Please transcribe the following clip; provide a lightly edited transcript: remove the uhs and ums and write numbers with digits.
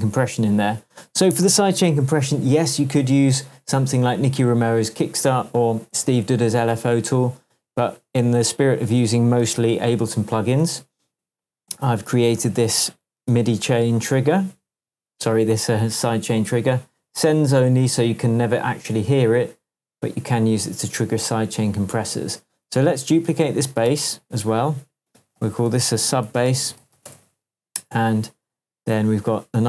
compression in there. So for the sidechain compression, yes, you could use something like Nicky Romero's Kickstart or Steve Duda's LFO tool, but in the spirit of using mostly Ableton plugins, I've created this MIDI chain trigger, this sidechain trigger. Sends only, so you can never actually hear it, but you can use it to trigger sidechain compressors. So let's duplicate this bass as well. We'll call this a sub bass, and then we've got a